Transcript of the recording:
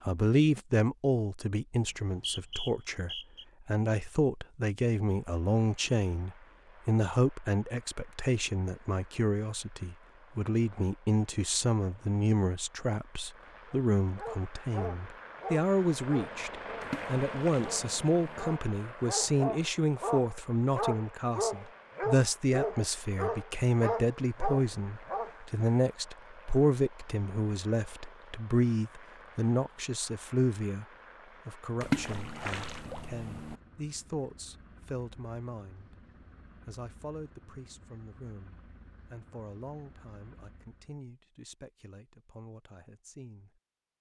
I believed them all to be instruments of torture, and I thought they gave me a long chain, in the hope and expectation that my curiosity would lead me into some of the numerous traps the room contained. The hour was reached, and at once a small company was seen issuing forth from Nottingham Castle. Thus the atmosphere became a deadly poison to the next poor victim who was left to breathe the noxious effluvia of corruption and decay. These thoughts filled my mind as I followed the priest from the room, and for a long time I continued to speculate upon what I had seen.